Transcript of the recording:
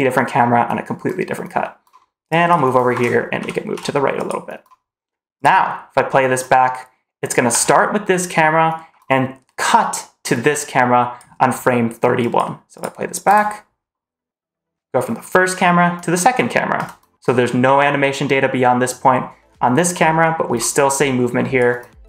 different camera and a completely different cut. And I'll move over here and make it move to the right a little bit. Now, if I play this back, it's going to start with this camera and cut to this camera on frame 31. So if I play this back, go from the first camera to the second camera. So there's no animation data beyond this point on this camera, but we still see movement here